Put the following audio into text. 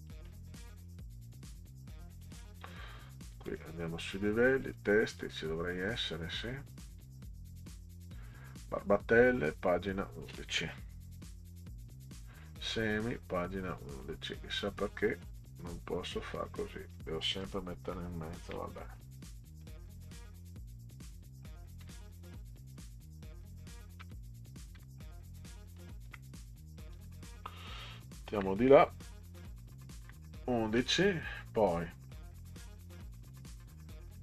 Qui andiamo sui livelli, testi, ci dovrei essere, sì. Barbatelle, pagina 11. Semi, pagina 11. Chissà perché non posso fare così, devo sempre mettere in mezzo, vabbè. Mettiamo di là 11, poi